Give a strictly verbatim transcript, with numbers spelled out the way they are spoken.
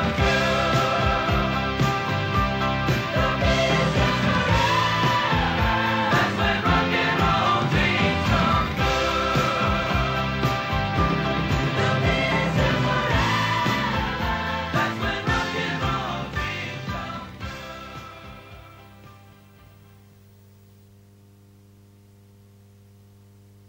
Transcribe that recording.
(no speech)